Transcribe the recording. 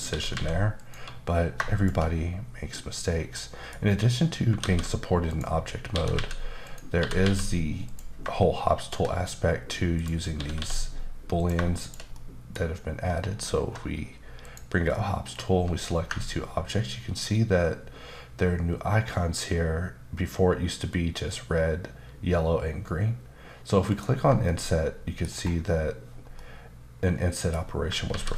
decision there, but everybody makes mistakes. In addition to being supported in object mode, there is the whole hops tool aspect to using these booleans that have been added. So if we bring up hops tool and we select these two objects, you can see that there are new icons here. Before it used to be just red, yellow, and green. So if we click on inset, you can see that an inset operation was performed.